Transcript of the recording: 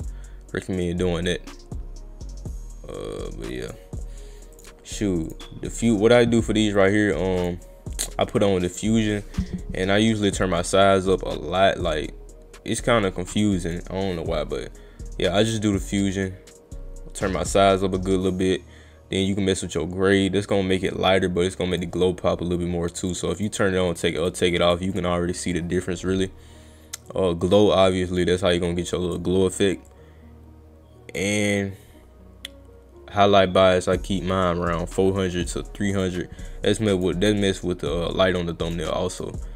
recommend doing it. But yeah, shoot, what I do for these right here, I put on diffusion, and I usually turn my size up a lot. Like, it's kind of confusing, I don't know why, but yeah, I just do diffusion, turn my size up a good little bit. Then you can mess with your grade. That's gonna make it lighter, but it's gonna make the glow pop a little bit more too. So if you turn it on, take it off, you can already see the difference really. Glow, obviously, that's how you're gonna get your little glow effect. And highlight bias, I keep mine around 400 to 300. That's mess with the light on the thumbnail also.